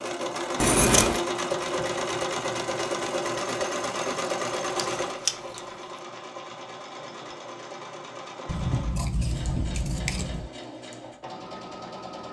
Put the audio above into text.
(no speech)